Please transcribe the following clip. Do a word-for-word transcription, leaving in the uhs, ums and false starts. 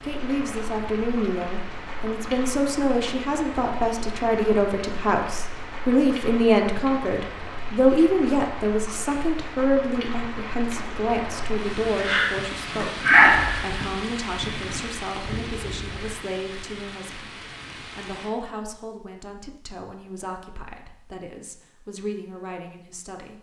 Kate leaves this afternoon, you know, and it's been so snowy she hasn't thought best to try to get over to the house. Relief in the end conquered, though even yet there was a second hurriedly apprehensive glance toward the door before she spoke. At home, Natasha placed herself in the position of a slave to her husband, and the whole household went on tiptoe when he was occupied, that is, was reading or writing in his study.